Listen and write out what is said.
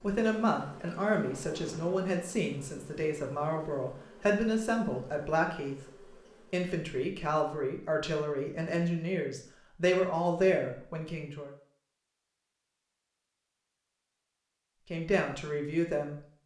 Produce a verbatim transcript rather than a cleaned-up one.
Within a month, an army such as no one had seen since the days of Marlborough had been assembled at Blackheath. Infantry, cavalry, artillery, and engineers, they were all there when King George came down to review them.